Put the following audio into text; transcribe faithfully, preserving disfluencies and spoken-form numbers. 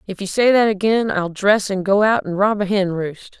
If you say that again, I'll dress and go out and rob a hen roost."